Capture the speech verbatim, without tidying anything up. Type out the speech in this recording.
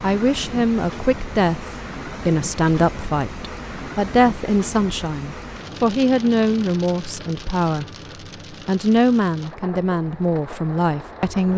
I wish him a quick death in a stand-up fight, a death in sunshine, for he had known remorse and power, and no man can demand more from life.